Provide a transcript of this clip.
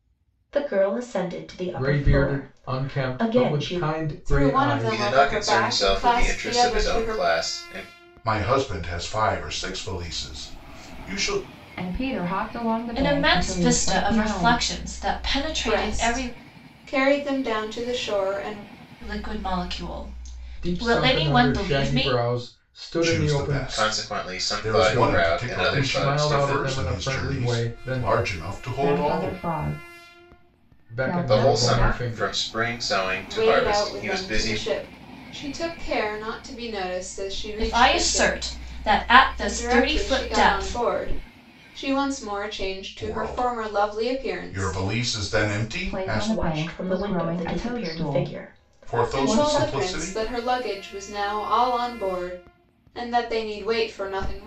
The girl ascended to the upper Gray-bearded, floor. Unkempt, but with kind gray eyes. He did not concern himself with the interests of his own class. My husband has 5 or 6 valises. You shall... And Peter hopped along the bed. An immense vista of reflections that penetrated every... Carried them down to the shore and... liquid molecule. Will anyone believe me? Stood in the open. Consequently, some thought he proud and others thought him stiff. Large enough to hold all of them. The whole summer, from spring sowing to harvest, he was busy. She took care not to be noticed as she reached. If I assert that at this 30-foot depth, she once more changed to her former lovely appearance. Your valise is then empty? Asked watched from the window the disappearing figure. For told the prince that her luggage was now all on board, and that they need wait for nothing